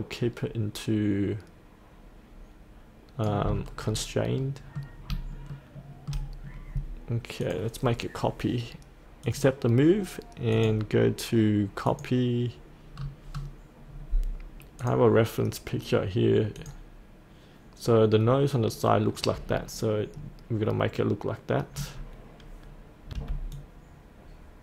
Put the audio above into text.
keep it into constrained. Okay, let's make a copy. Accept the move and go to copy. I have a reference picture here. So the nose on the side looks like that. So we're gonna make it look like that.